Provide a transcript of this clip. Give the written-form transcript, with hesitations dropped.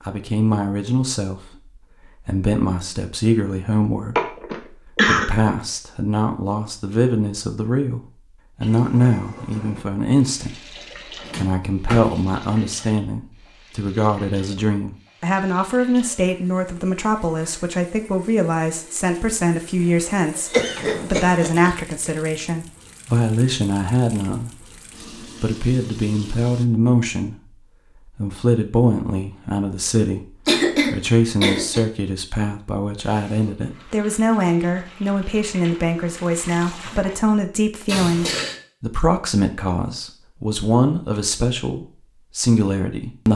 I became my original self and bent my steps eagerly homeward. But the past had not lost the vividness of the real, and not now, even for an instant, can I compel my understanding to regard it as a dream. I have an offer of an estate north of the metropolis, which I think will realize cent per cent a few years hence, but that is an after consideration. Volition I had none, but appeared to be impelled into motion, and flitted buoyantly out of the city, retracing the circuitous path by which I had ended it. There was no anger, no impatience in the banker's voice now, but a tone of deep feeling. The proximate cause was one of especial singularity.